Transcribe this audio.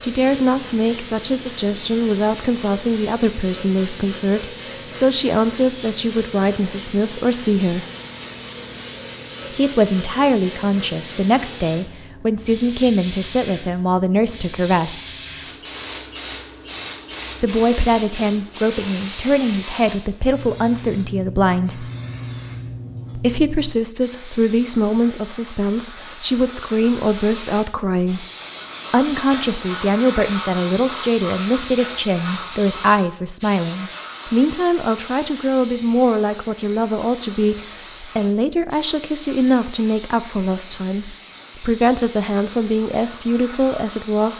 She dared not make such a suggestion without consulting the other person most concerned, so she answered that she would write Mrs. Smith or see her. Keith was entirely conscious the next day when Susan came in to sit with him while the nurse took her rest. The boy put out his hand gropingly, turning his head with the pitiful uncertainty of the blind. If he persisted through these moments of suspense, she would scream or burst out crying. Unconsciously, Daniel Burton sat a little straighter and lifted his chin, though his eyes were smiling. Meantime, I'll try to grow a bit more like what your lover ought to be, and later I shall kiss you enough to make up for lost time," prevented the hand from being as beautiful as it was